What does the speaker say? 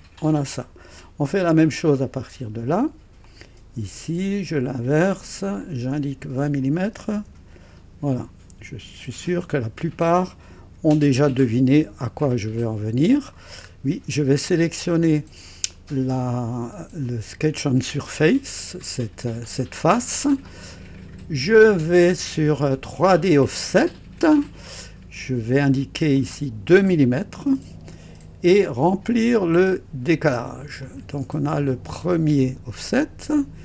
On a ça. On fait la même chose à partir de là. Ici, je l'inverse, j'indique 20 mm. Voilà. Je suis sûr que la plupart ont déjà deviné à quoi je vais en venir. Oui, je vais sélectionner le Sketch on Surface, cette face. Je vais sur 3D Offset. Je vais indiquer ici 2 mm et remplir le décalage. Donc on a le premier offset.